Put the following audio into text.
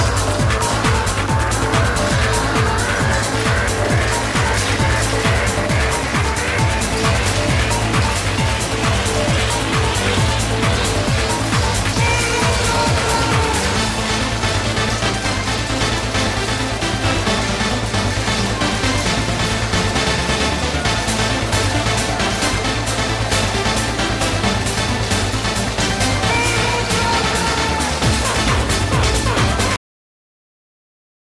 (no speech)